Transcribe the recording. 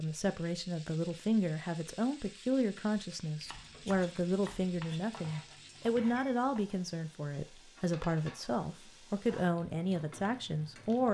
and the separation of the little finger have its own peculiar consciousness, where if the little finger knew nothing, it would not at all be concerned for it as a part of itself, or could own any of its actions, or